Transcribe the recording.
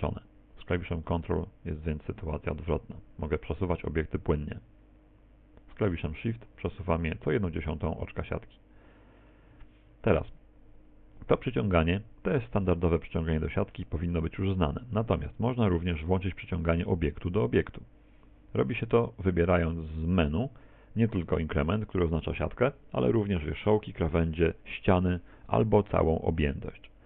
Z klawiszem Ctrl jest więc sytuacja odwrotna. Mogę przesuwać obiekty płynnie. Z klawiszem Shift przesuwam je co 1/10 oczka siatki. Teraz to przyciąganie to jest standardowe przyciąganie do siatki, powinno być już znane. Natomiast można również włączyć przyciąganie obiektu do obiektu. Robi się to wybierając z menu nie tylko inkrement, który oznacza siatkę, ale również wierzchołki, krawędzie, ściany albo całą objętość.